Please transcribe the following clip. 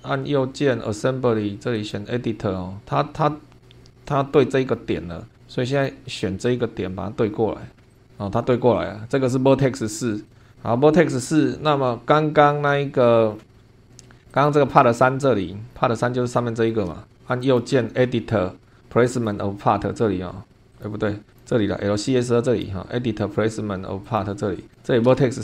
按右键 Assembly， 这里选 Editor 哦，它对这一个点了，所以现在选这一个点把它对过来，哦，它对过来了，这个是 Vertex 4，好 Vertex 4，那么刚刚这个 Part 3这里 ，Part 3就是上面这一个嘛，按右键 Editor Placement of Part 这里哦，不对，这里了 LCS 这里哈 ，Editor Placement of Part 这里 Vertex